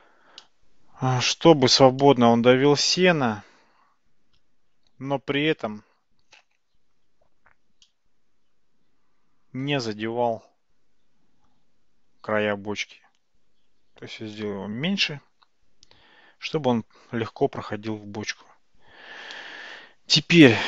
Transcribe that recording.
Чтобы свободно он давил сено, но при этом не задевал края бочки. То есть я сделаю его меньше, чтобы он легко проходил в бочку. Теперь